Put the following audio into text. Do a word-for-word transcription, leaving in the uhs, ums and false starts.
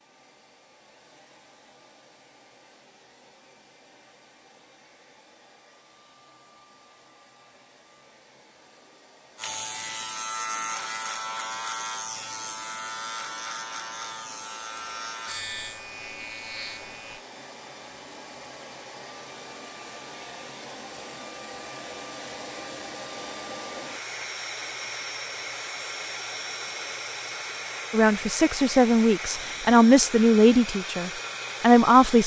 around for six or seven weeks, and I'll miss the new lady teacher. And I'm awfully